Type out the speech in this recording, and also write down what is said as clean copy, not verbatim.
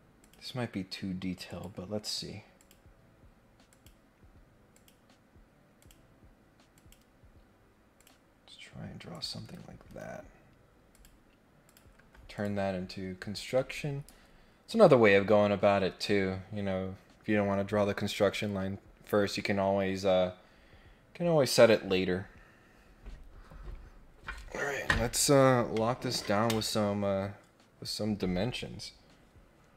This might be too detailed, but let's see. Let's try and draw something like that. Turn that into construction. It's another way of going about it too. You know, if you don't want to draw the construction line first, you can always set it later. All right, let's lock this down with some dimensions.